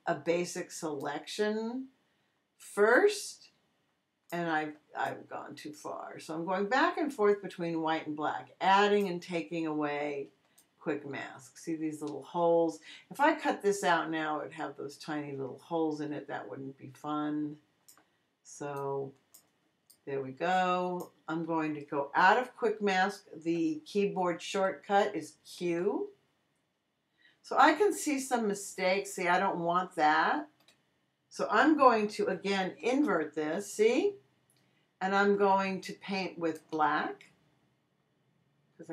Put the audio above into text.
a basic selection first, and I've gone too far. So I'm going back and forth between white and black, adding and taking away quick mask. See these little holes? If I cut this out now, it would have those tiny little holes in it. That wouldn't be fun. So there we go. I'm going to go out of quick mask. The keyboard shortcut is Q. So I can see some mistakes. See, I don't want that. So I'm going to, again, invert this, see? And I'm going to paint with black.